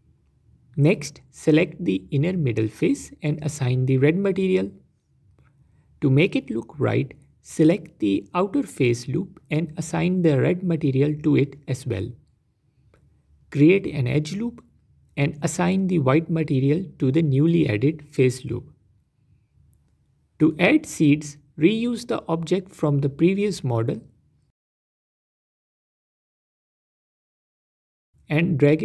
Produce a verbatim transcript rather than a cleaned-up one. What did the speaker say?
Next, select the inner middle face and assign the red material. To make it look right, select the outer face loop and assign the red material to it as well. Create an edge loop and assign the white material to the newly added face loop. To add seeds, reuse the object from the previous model and drag